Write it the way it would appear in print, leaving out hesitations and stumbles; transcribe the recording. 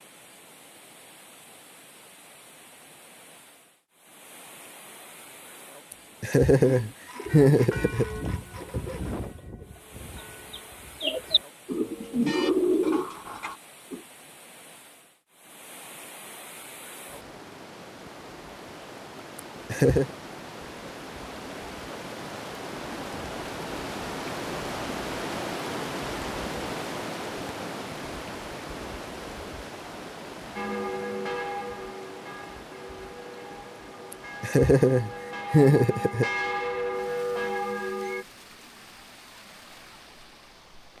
(no speech)